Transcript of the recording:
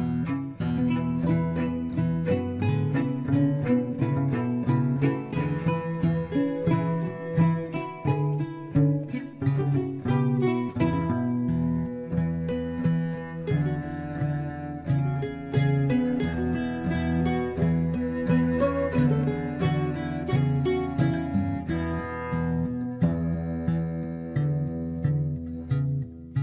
(no speech)